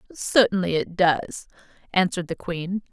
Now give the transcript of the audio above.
"Certainly it does," answered the Queen.